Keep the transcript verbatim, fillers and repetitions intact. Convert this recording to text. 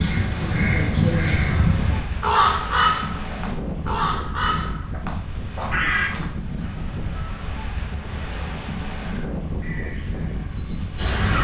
Okay.